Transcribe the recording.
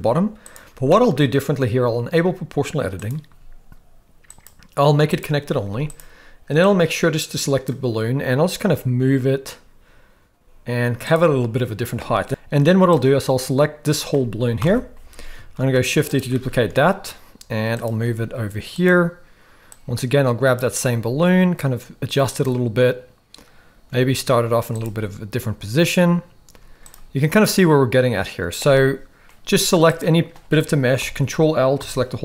bottom. But what I'll do differently here, I'll enable proportional editing. I'll make it connected only. And then I'll make sure just to select the balloon and I'll just kind of move it and have it a little bit of a different height. And then what I'll do is I'll select this whole balloon here. I'm gonna go Shift D to duplicate that and I'll move it over here. Once again, I'll grab that same balloon, kind of adjust it a little bit, maybe start it off in a little bit of a different position. You can kind of see where we're getting at here. So just select any bit of the mesh, Control L to select the whole